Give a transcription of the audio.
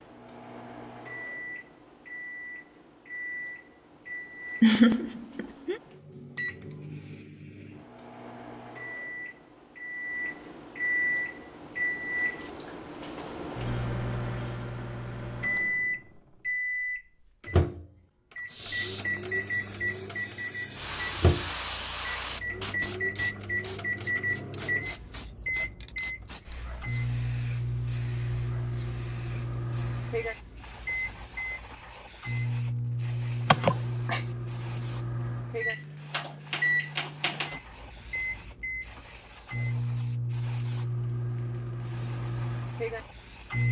(no speech)